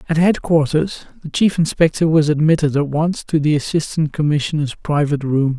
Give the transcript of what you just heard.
At headquarters, the Chief Inspector was admitted at once to the Assistant Commissioner's private room